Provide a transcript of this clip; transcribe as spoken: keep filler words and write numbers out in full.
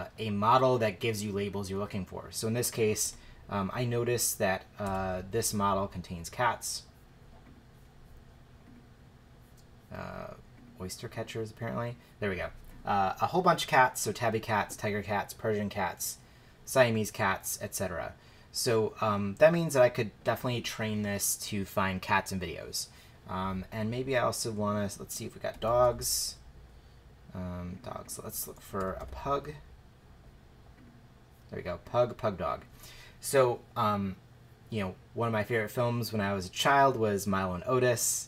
a model that gives you labels you're looking for. So in this case, um, I notice that uh, this model contains cats, uh, oyster catchers apparently. There we go. Uh, a whole bunch of cats, so tabby cats, tiger cats, Persian cats, Siamese cats, et cetera. So um, that means that I could definitely train this to find cats in videos. Um, and maybe I also want to, let's see if we got dogs. Um, dogs, so let's look for a pug. There we go, pug, pug dog. So, um, you know, one of my favorite films when I was a child was Milo and Otis.